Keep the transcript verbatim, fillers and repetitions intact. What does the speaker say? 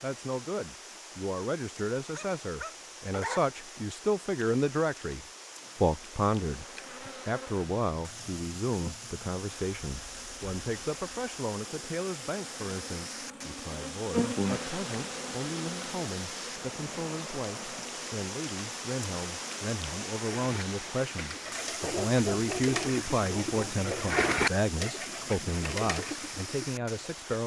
That's no good. You are registered as assessor, and as such, you still figure in the directory. Falk pondered. After a while, he resumed the conversation. One takes a fresh loan at the Taylor's Bank, for instance, replied Boris. At present, only Missus Holman, the controller's wife, and Lady Renhelm. Renhelm overwhelmed him with questions. But Philander refused to reply before ten o'clock. Agnes, opening the box and taking out a six-barrel